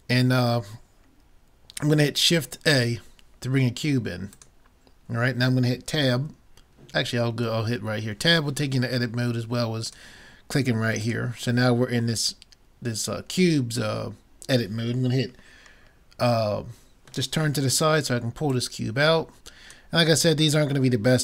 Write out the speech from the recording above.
And I'm going to hit Shift A to bring a cube in. All right, now I'm going to hit Tab. Actually, I'll hit right here. Tab will take you into edit mode as well as clicking right here. So now we're in this cube's edit mode. I'm going to hit just turn to the side so I can pull this cube out. And like I said, these aren't going to be the best